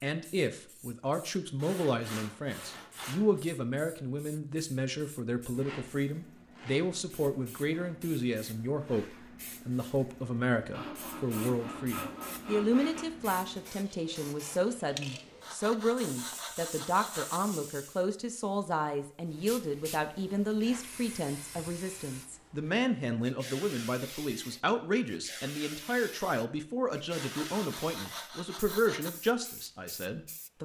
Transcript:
And if, with our troops mobilizing in France, you will give American women this measure for their political freedom, they will support with greater enthusiasm your hope and the hope of America for world freedom. The illuminative flash of temptation was so sudden, so brilliant, that the doctor onlooker closed his soul's eyes and yielded without even the least pretense of resistance. The manhandling of the women by the police was outrageous, and the entire trial before a judge of your own appointment was a perversion of justice, I said.